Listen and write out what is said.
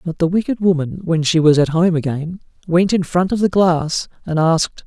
But the wicked woman, when she was at home again, went in front of the glass and asked,